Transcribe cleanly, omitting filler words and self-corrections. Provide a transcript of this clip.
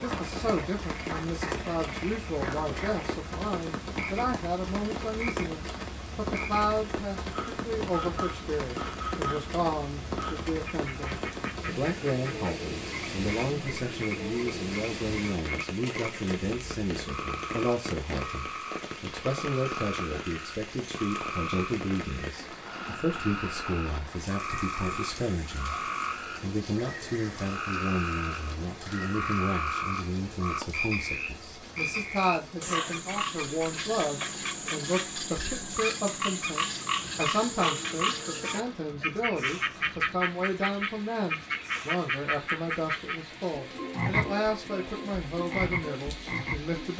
This was so different from Mrs. Cloud's usual largesse of mind that I had a moment's uneasiness, but the cloud passed quickly over her spirit. It was gone with the offender. The black ran halted, and the long procession of ewes and well-grown lambs moved up in a dense semicircle, and also halted, expressing their pleasure at the expected treat by gentle breathings. The first week of school life is apt to be quite discouraging, and we cannot too emphatically warn the individual not to do anything rash under the influence of homesickness. Mrs. Todd had taken off her warm gloves and looked the picture of content. I sometimes think that the Antons' ability has come way down from them, longer after my basket was full, and at last I took my hoe by the middle and lifted